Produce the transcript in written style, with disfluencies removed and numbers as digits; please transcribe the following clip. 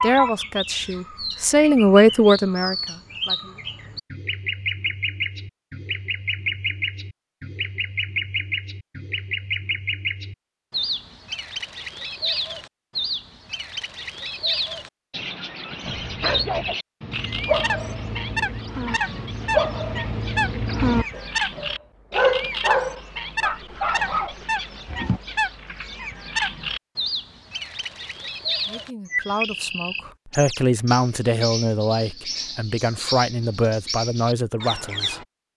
There was Katshu, sailing away toward America. Making a cloud of smoke. Hercules mounted a hill near the lake and began frightening the birds by the noise of the rattles.